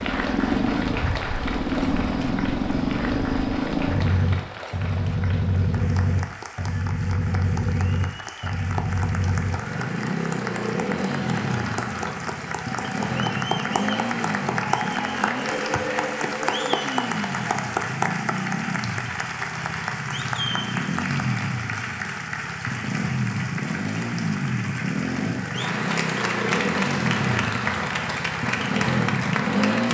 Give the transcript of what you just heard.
(no speech)